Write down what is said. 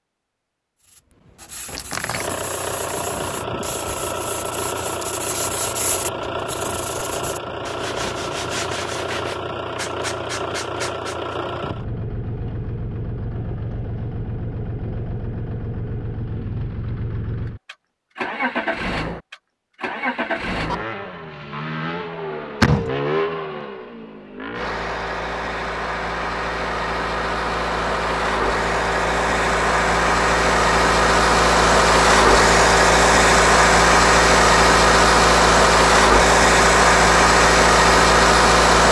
(no speech)